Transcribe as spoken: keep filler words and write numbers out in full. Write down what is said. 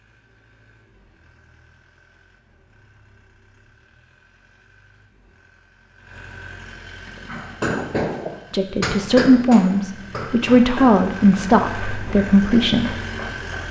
subjected to certain forms which were taught and stopped their completion.